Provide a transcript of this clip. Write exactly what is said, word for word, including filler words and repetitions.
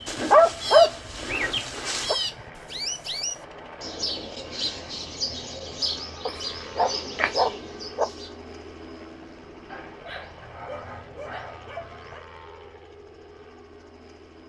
(no speech)